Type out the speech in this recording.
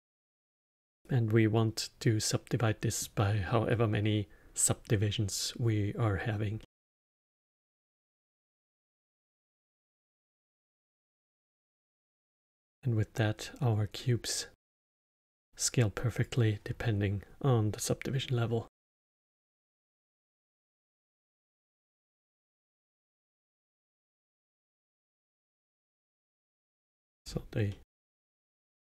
And we want to subdivide this by however many subdivisions we are having. And with that, our cubes scale perfectly depending on the subdivision level. So they